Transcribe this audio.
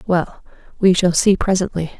Well, we shall see presently.